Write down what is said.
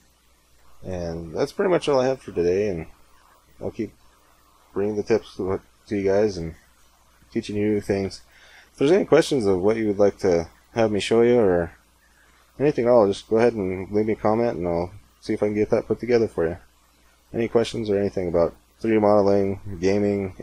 And that's pretty much all I have for today, and I'll keep bringing the tips to you guys and teaching you new things. If there's any questions of what you would like to have me show you or anything at all, just go ahead and leave me a comment and I'll see if I can get that put together for you. Any questions or anything about 3D modeling, gaming,